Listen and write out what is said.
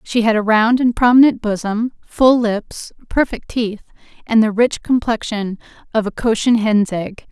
She had a round and prominent bosom, full lips, perfect teeth, and the rich complexion of a Cochin hen's egg.